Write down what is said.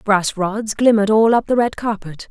Brass rods glimmered all up the red carpet.